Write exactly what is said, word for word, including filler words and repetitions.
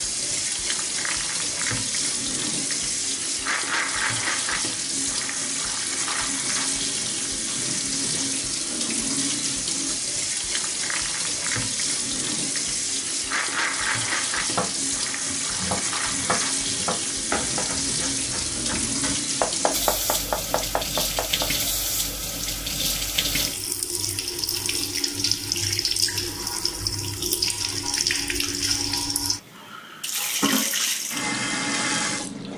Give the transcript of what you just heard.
(no speech)